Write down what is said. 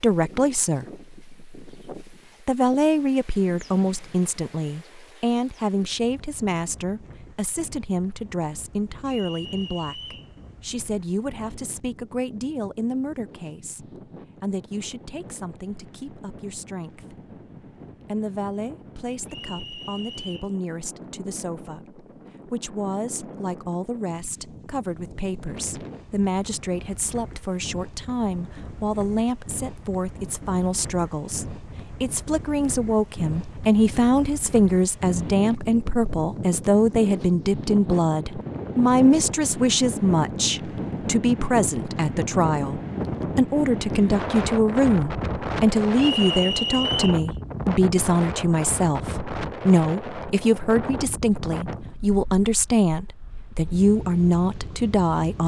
"Directly, sir." The valet reappeared almost instantly, and, having shaved his master, assisted him to dress entirely in black. She said you would have to speak a great deal in the murder case, and that you should take something to keep up your strength. And the valet placed the cup on the table nearest to the sofa, which was, like all the rest, covered with papers. The magistrate had slept for a short time while the lamp set forth its final struggles. Its flickerings awoke him, and he found his fingers as damp and purple as though they had been dipped in blood. "My mistress wishes much to be present at the trial, in order to conduct you to a room, and to leave you there to talk to me. Be dishonor to myself. No, if you've heard me distinctly, you will understand that you are not to die